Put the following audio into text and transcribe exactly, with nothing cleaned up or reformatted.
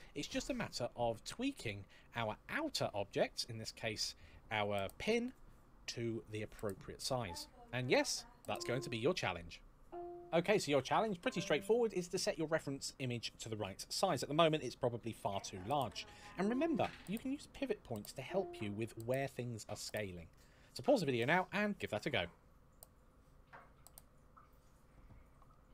It's just a matter of tweaking our outer objects, in this case our pin, to the appropriate size. And yes, that's going to be your challenge. Okay, so your challenge, pretty straightforward, is to set your reference image to the right size. At the moment, it's probably far too large. And remember, you can use pivot points to help you with where things are scaling. So pause the video now and give that a go.